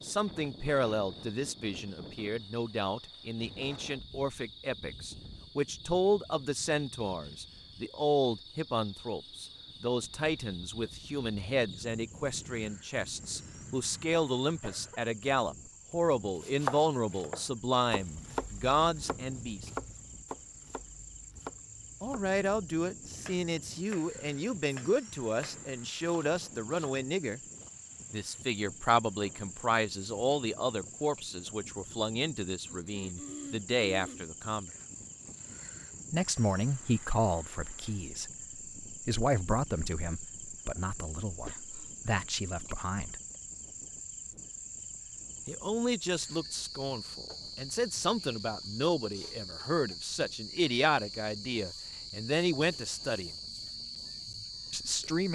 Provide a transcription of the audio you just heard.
Something parallel to this vision appeared, no doubt, in the ancient Orphic epics, which told of the centaurs, the old hippanthropes, those titans with human heads and equestrian chests, who scaled Olympus at a gallop, horrible, invulnerable, sublime, gods and beasts. All right, I'll do it, seeing it's you, and you've been good to us and showed us the runaway nigger. This figure probably comprises all the other corpses which were flung into this ravine the day after the combat. Next morning, he called for the keys. His wife brought them to him, but not the little one. That she left behind. He only just looked scornful and said something about nobody ever heard of such an idiotic idea, and then he went to studying. Streaming